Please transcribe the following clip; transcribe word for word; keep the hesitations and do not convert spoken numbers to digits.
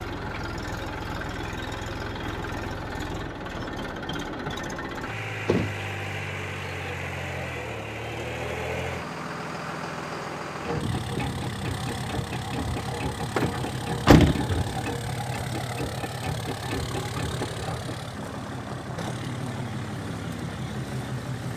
(no speech)